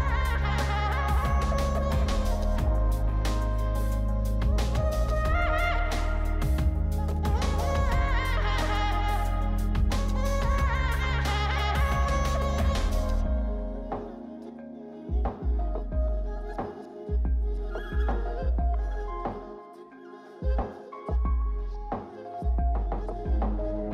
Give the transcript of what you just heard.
(no speech)